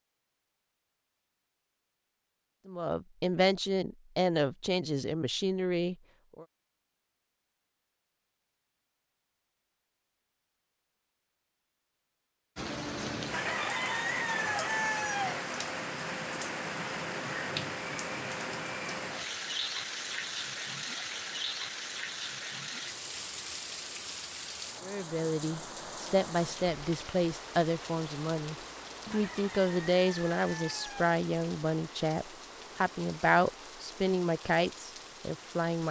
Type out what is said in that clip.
of invention and of changes in machinery or durability step by step displaced other forms of money. Make me think of the days when I was a spry young bunny chap, hopping about, spinning my kites, and flying